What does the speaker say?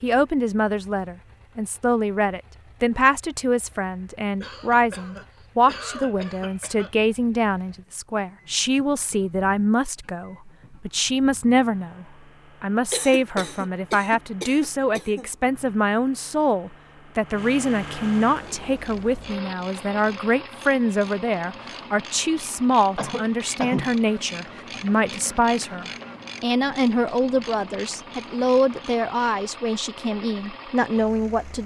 He opened his mother's letter and slowly read it, then passed it to his friend and, rising, walked to the window and stood gazing down into the square. She will see that I must go, but she must never know. I must save her from it if I have to do so at the expense of my own soul. That the reason I cannot take her with me now is that our great friends over there are too small to understand her nature and might despise her. Anna and her older brothers had lowered their eyes when she came in, not knowing what to